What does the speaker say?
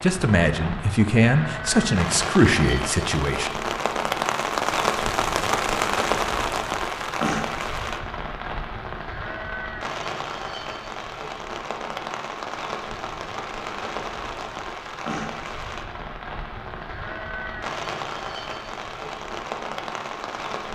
Just imagine, if you can, such an excruciating situation.